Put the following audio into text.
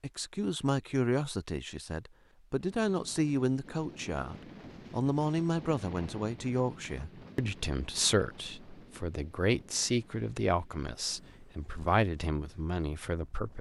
"Excuse my curiosity," she said, "but did I not see you in the coach-yard on the morning my brother went away to Yorkshire?" I urged him to search for the great secret of the alchemists, and provided him with money for the purpose.